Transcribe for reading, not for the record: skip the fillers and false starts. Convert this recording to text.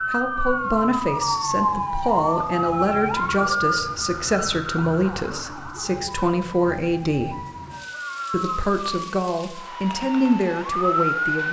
How Pope Boniface sent the Paul and a letter to Justus, successor to Mellitus, 624 AD, to the parts of Gaul, intending there to await the event.